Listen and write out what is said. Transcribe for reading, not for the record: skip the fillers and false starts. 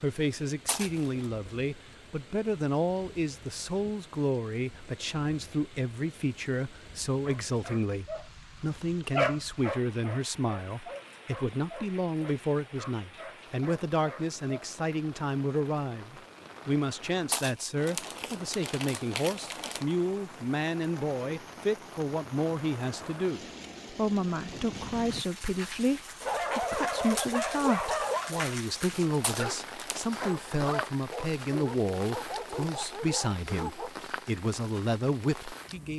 Her face is exceedingly lovely, but better than all is the soul's glory that shines through every feature so exultingly. Nothing can be sweeter than her smile. It would not be long before it was night, and with the darkness an exciting time would arrive. We must chance that, sir, for the sake of making horse, mule, man, and boy fit for what more he has to do. Oh, Mamma, don't cry so pitifully. It cuts me to the heart. While he was thinking over this, something fell from a peg in the wall close beside him. It was a leather whip. He gave